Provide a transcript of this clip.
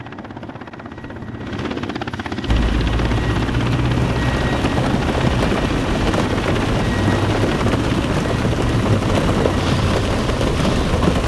(no speech)